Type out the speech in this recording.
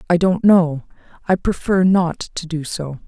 I don't know. I prefer not to do so.